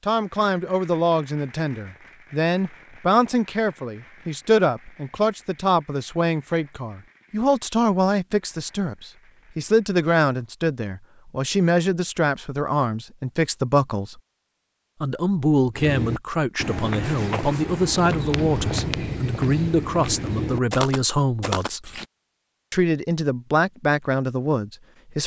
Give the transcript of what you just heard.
Tom climbed over the logs in the tender. Then, balancing carefully, he stood up and clutched the top of the swaying freight car. "You hold Star while I fix the stirrups." He slid to the ground and stood there, while she measured the straps with her arms and fixed the buckles. And Umbool came and crouched upon a hill upon the other side of the waters, and grinned across them at the rebellious home gods. Treated into the black background of the woods, his